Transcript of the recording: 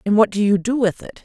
And what do you do with it?